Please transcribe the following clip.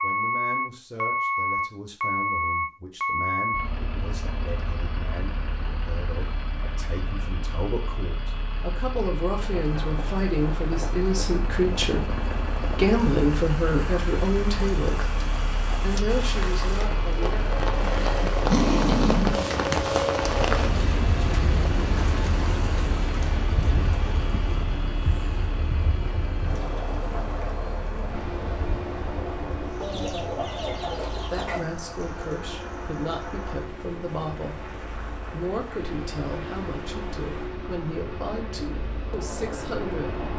When the man was searched, the letter was found on him, which the man, it was that red-headed man you've heard of, had taken from Talbot Court. A couple of ruffians were fighting for this innocent creature, gambling for her at her own table. And though she was not That rascal Kirsch could not be kept from the bottle, nor could he tell how much he took when he applied to it. It was 600.